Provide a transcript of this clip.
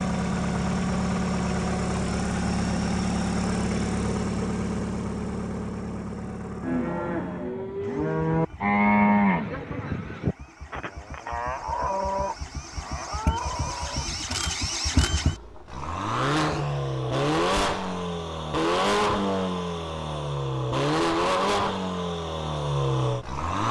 (no speech)